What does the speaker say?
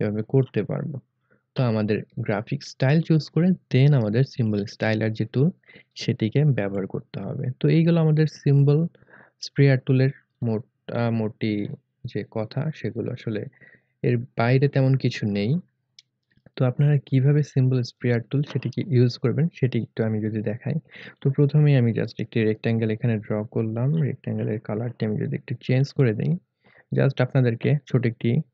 এভাবে করতে পারবো। তো আমাদের গ্রাফিক স্টাইল চুজ করে দেন আমাদের সিম্বল স্টাইলার যে টুল সেটিকে ব্যবহার করতে হবে। তো এইগুলো আমাদের সিম্বল স্প্রেয়ার টুলের মোটামুটি যে কথা সেগুলো, আসলে এর বাইরে তেমন কিছু নেই। তো আপনারা কিভাবে সিম্বল স্প্রেয়ার টুল সেটিকে ইউজ করবেন সেটি একটু আমি যদি দেখাই। তো প্রথমেই আমি জাস্ট একটি রেক্ট্যাঙ্গেল এখানে ড্র করলাম। রেক্ট্যাঙ্গেলের কালারটি আমি যদি একটু চেঞ্জ করে দিই, জাস্ট আপনাদেরকে ছোট একটি